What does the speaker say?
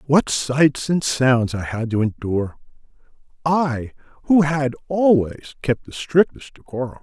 What sights and sounds I had to endure! I, who had always kept the strictest decorum.